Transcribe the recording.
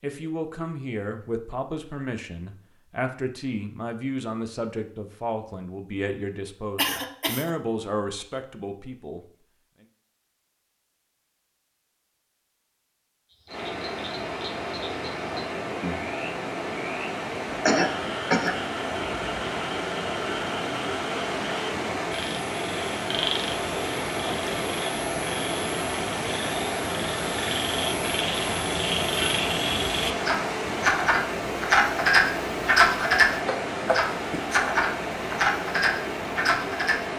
If you will come here, with Papa's permission, after tea, my views on the subject of Falkland will be at your disposal. The Marrables are a respectable people.